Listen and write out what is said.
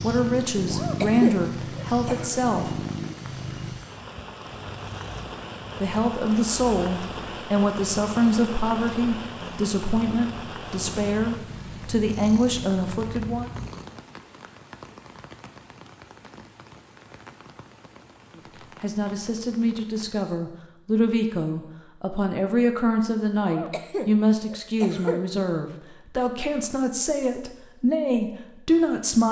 What are riches, grandeur, health itself? The health of the soul, and what the sufferings of poverty, disappointment, despair, to the anguish of an afflicted one? Has not assisted me to discover, Ludovico, upon every occurrence of the night, you must excuse my reserve. Thou canst not say it. Nay, do not smile.